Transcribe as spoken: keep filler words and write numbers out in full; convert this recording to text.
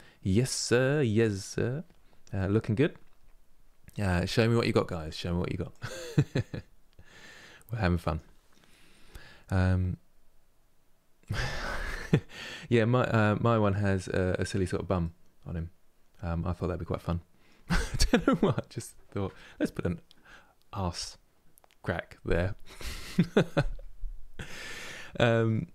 Yes, sir. Yes, sir. Uh, looking good. Uh, show me what you got, guys. Show me what you got. We're having fun. Um, yeah, my uh, my one has a, a silly sort of bum on him. Um, I thought that'd be quite fun. I don't know why. I just thought, let's put an arse crack there. um,